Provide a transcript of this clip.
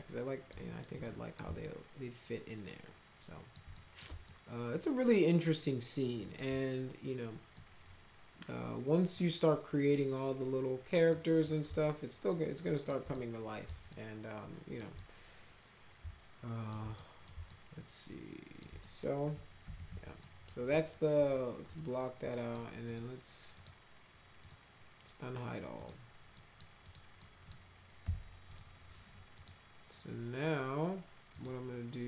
because I like, you know, I think I'd like how they fit in there. So it's a really interesting scene, and you know, once you start creating all the little characters and stuff, it's gonna start coming to life. And you know, let's see. So yeah, so let's block that out, and then let's unhide all. So now what I'm gonna do